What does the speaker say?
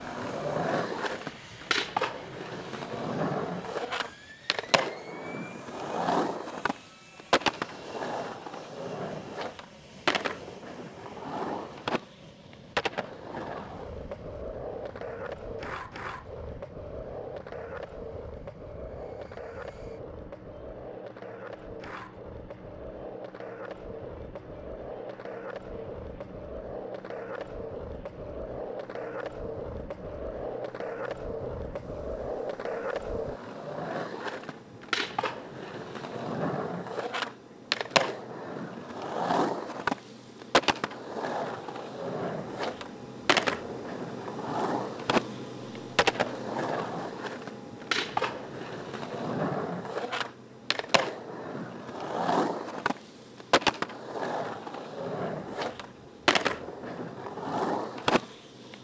(no speech)